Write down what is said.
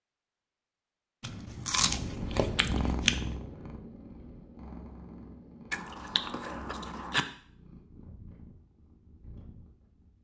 (no speech)